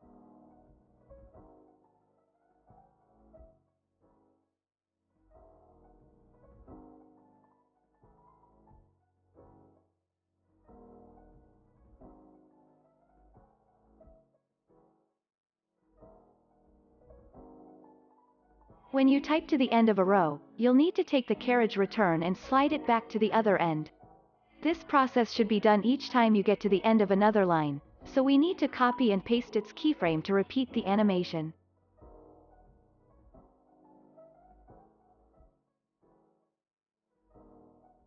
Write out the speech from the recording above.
When you type to the end of a row, you'll need to take the carriage return and slide it back to the other end. This process should be done each time you get to the end of another line, so we need to copy and paste its keyframe to repeat the animation.